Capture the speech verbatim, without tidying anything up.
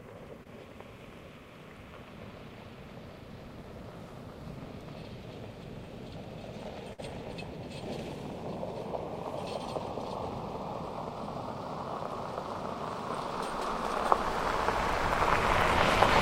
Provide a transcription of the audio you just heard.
(no speech)